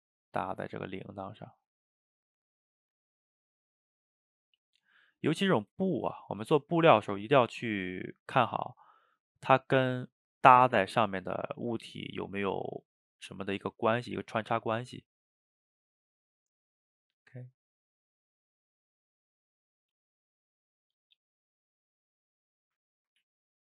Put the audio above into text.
打在这个铃铛上。尤其这种布啊，我们做布料的时候一定要去看好它跟搭在上面的物体有没有什么的一个关系，一个穿插关系。OK，